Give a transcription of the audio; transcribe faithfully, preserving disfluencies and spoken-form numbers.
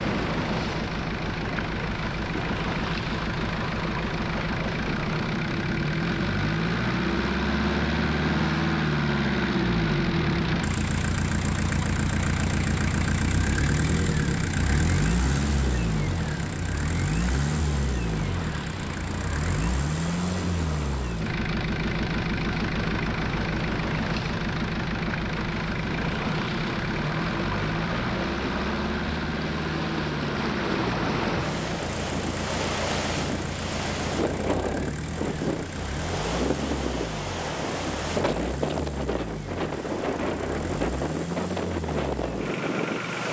(no speech)